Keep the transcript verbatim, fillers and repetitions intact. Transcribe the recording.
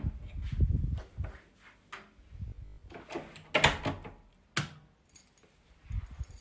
(no speech)